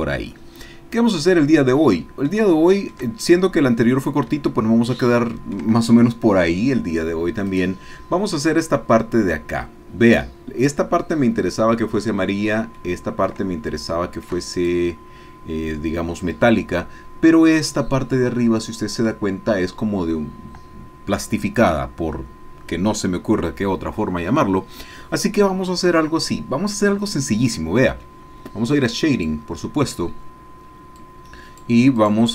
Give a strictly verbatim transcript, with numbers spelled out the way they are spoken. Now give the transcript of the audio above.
por ahí. ¿Qué vamos a hacer el día de hoy? El día de hoy, siendo que el anterior fue cortito, pues nos vamos a quedar más o menos por ahí el día de hoy también. Vamos a hacer esta parte de acá. Vea, esta parte me interesaba que fuese amarilla, esta parte me interesaba que fuese, eh, digamos, metálica, pero esta parte de arriba, si usted se da cuenta, es como de un plastificada, porque no se me ocurre qué otra forma llamarlo. Así que vamos a hacer algo así, vamos a hacer algo sencillísimo, vea. Vamos a ir a Shading, por supuesto. Y vamos